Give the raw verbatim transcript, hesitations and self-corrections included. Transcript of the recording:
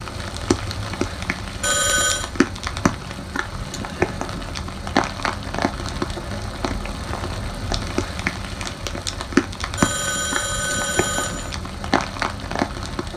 (no speech)